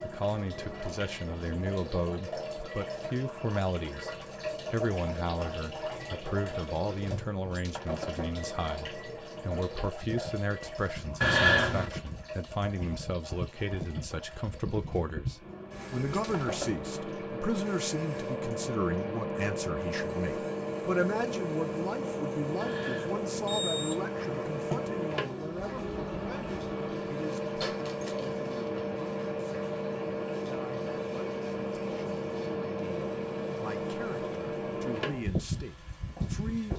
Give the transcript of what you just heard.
The colony took possession of their new abode, but few formalities. Everyone, however, approved of all the internal arrangements of Nina's Hive, and were profuse in their expressions of satisfaction at finding themselves located in such comfortable quarters. When the governor ceased, the prisoner seemed to be considering what answer he should make. But imagine what life would be like if one saw that erection confronting one wherever one went. It is my character to reinstate. Free